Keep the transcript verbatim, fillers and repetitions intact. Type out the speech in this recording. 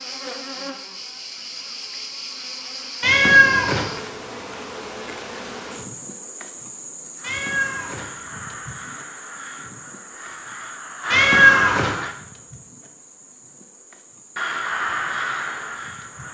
(no speech)